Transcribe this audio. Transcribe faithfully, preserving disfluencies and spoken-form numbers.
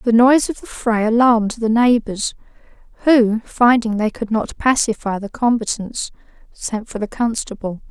The noise of the fray alarmed the neighbours, who, finding they could not pacify the combatants, sent for the constable.